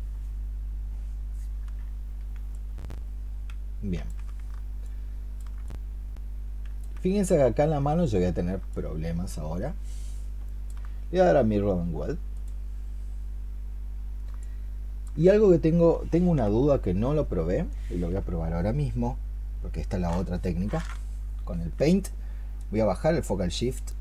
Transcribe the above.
Bien. Fíjense que acá en la mano yo voy a tener problemas ahora. Voy a dar a mi Ravenwald. Y algo que tengo una duda que no lo probé, y lo voy a probar ahora mismo, porque esta es la otra técnica. Con el Paint voy a bajar el Focal Shift